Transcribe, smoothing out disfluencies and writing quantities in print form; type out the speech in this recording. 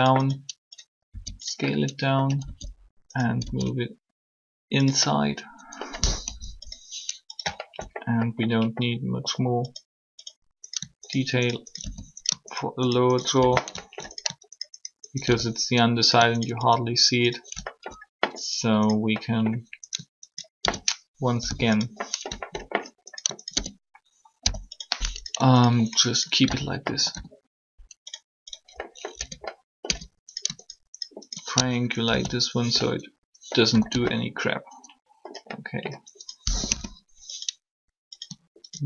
down, scale it down, and move it inside. And we don't need much more detail for the lower jaw because it's the underside and you hardly see it. So we can once again just keep it like this. Triangulate this one so it doesn't do any crap. Okay.